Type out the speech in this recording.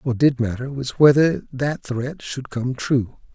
What did matter was whether that threat should come true.